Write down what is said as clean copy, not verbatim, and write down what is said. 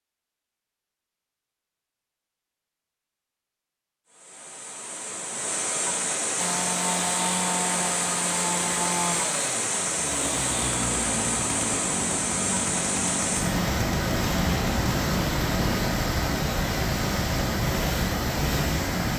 (no speech)